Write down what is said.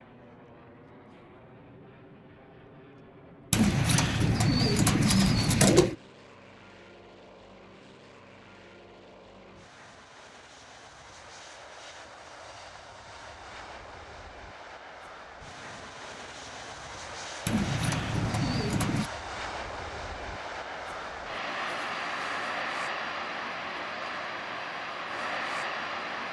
(no speech)